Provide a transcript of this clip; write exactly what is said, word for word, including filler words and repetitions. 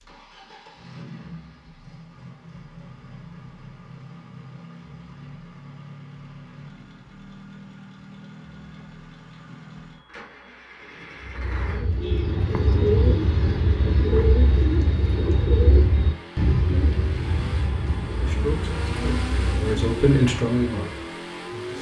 Doors open and strongly locked.